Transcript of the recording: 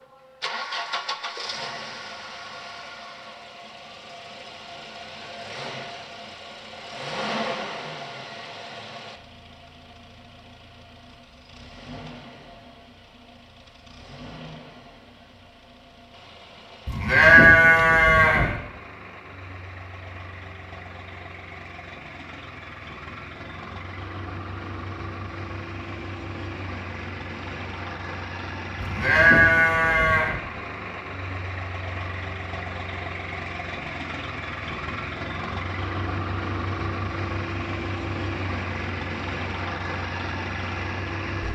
(no speech)